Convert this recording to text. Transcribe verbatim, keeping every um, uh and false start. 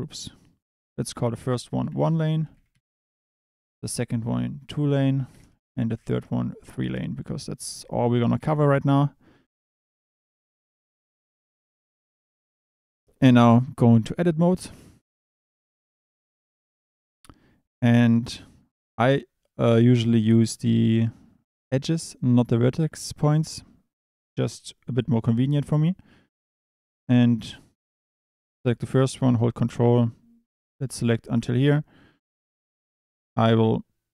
groups. Let's call the first one one lane, the second one two lane, and the third one three lane, because that's all we're gonna cover right now. And now go into edit mode. And I uh, usually use the edges, not the vertex points, just a bit more convenient for me. And select the first one, hold control, let's select until here. I will